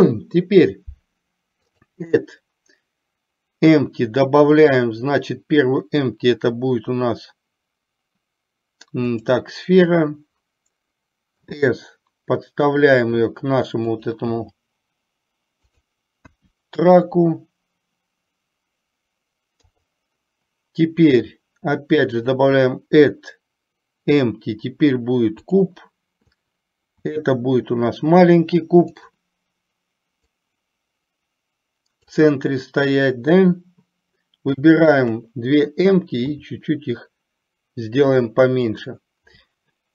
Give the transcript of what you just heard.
Теперь empty добавляем, значит первый empty это будет у нас так, сфера. S подставляем ее к нашему вот этому траку. Теперь опять же добавляем add empty, теперь будет куб. Это будет у нас маленький куб. В центре стоять, да? Выбираем две empty и чуть-чуть их сделаем поменьше.